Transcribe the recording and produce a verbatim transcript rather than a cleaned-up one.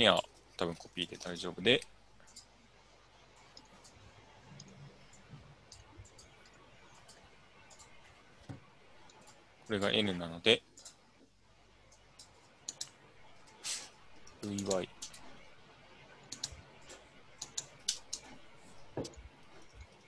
には多分コピーで大丈夫で、これが N なので ブイワイ こ